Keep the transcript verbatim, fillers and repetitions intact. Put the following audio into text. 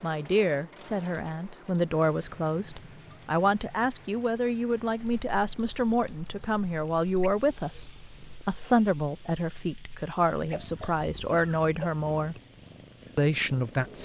"My dear," said her aunt, when the door was closed, "I want to ask you whether you would like me to ask Mister Morton to come here while you are with us." A thunderbolt at her feet could hardly have surprised or annoyed her more. The relation of that